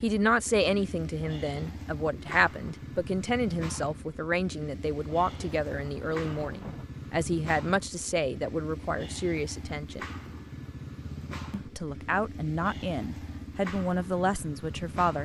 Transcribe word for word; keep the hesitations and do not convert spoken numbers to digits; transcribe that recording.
He did not say anything to him then of what had happened, but contented himself with arranging that they would walk together in the early morning, as he had much to say that would require serious attention. To look out and not in had been one of the lessons which her father